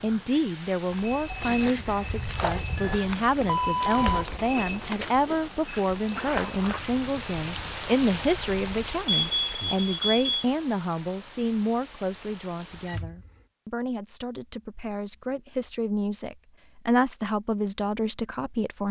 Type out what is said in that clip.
Indeed, there were more kindly thoughts expressed for the inhabitants of Elmhurst than had ever before been heard in a single day in the history of the county, and the great and the humble seemed more closely drawn together. Bernie had started to prepare his great history of music, and asked the help of his daughters to copy it for